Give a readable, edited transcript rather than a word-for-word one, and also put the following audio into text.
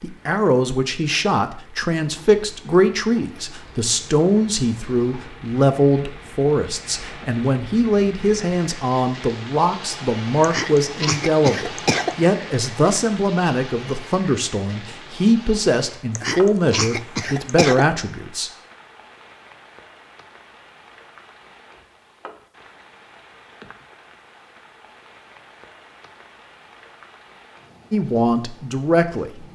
The arrows which he shot transfixed great trees. The stones he threw leveled forests. And when he laid his hands on the rocks, the mark was indelible. Yet, as thus emblematic of the thunderstorm, he possessed in full measure its better attributes. We want directly.